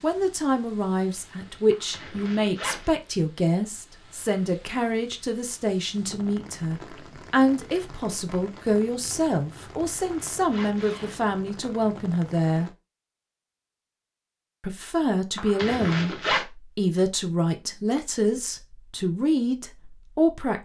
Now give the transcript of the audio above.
When the time arrives at which you may expect your guest, send a carriage to the station to meet her, and if possible go yourself or send some member of the family to welcome her there. Prefer to be alone, either to write letters, to read, or practice